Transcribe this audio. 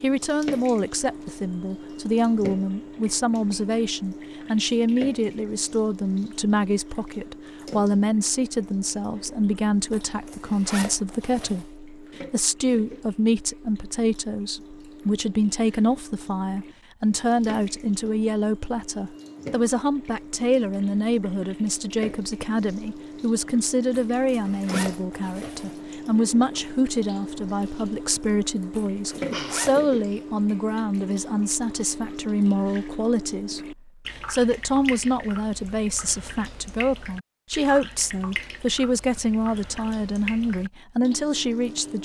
He returned them all except the thimble to the younger woman with some observation, and she immediately restored them to Maggie's pocket, while the men seated themselves and began to attack the contents of the kettle. The stew of meat and potatoes, which had been taken off the fire and turned out into a yellow platter. There was a humpbacked tailor in the neighbourhood of Mr. Jacob's academy who was considered a very unamiable character, and was much hooted after by public-spirited boys, solely on the ground of his unsatisfactory moral qualities, so that Tom was not without a basis of fact to go upon. She hoped so, for she was getting rather tired and hungry, and until she reached the